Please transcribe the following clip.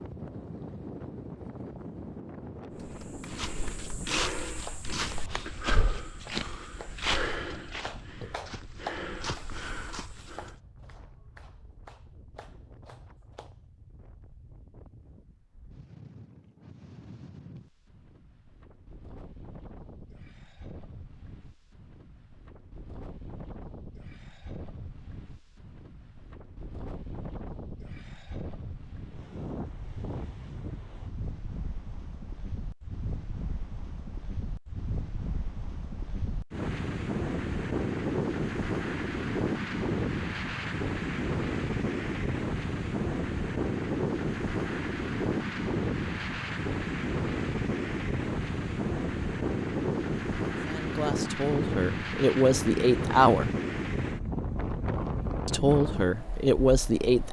Told her it was the 8th hour. Told her it was the 8th